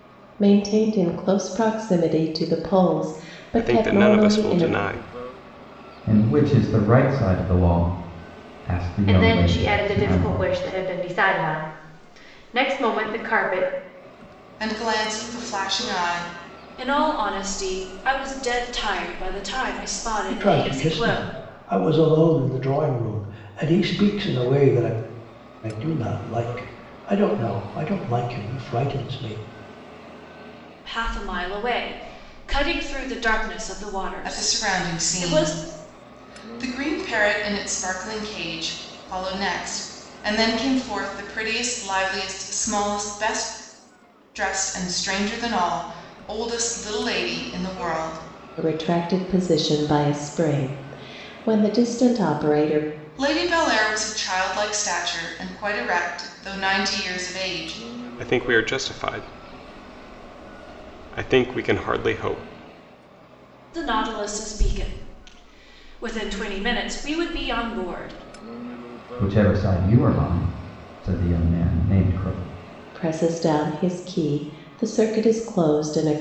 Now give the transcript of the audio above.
Maintained in close proximity to the poles, but kept normally in a... I think that none of us will deny. And which is the right side of the wall? Asked the young lady. And then she added the difficult wish that had been decided on. Next moment, the carpet... And glancing the flashing eye. In all honesty, I was dead tired by the time I spotted A.S. Clem. I was alone in the drawing room, and he speaks in a way that I do not like. I don't know. I don't like him. He frightens me. Half a mile away, cutting through the darkness of the waters. At the surrounding scene. It was... The green parrot in its sparkling cage followed next, and then came forth the prettiest, liveliest, smallest, best dressed, and stranger than all, oldest little lady in the world. A retracted position by a spring. When the distant operator... Lady Belair was of childlike stature and quite erect, though 90 years of age. I think we are justified. I think we can hardly hope. The Nautilus's beacon. Within 20 minutes, we would be on board. Whichever side you are on, said the young man named Crook. Presses down his key. The circuit is closed and a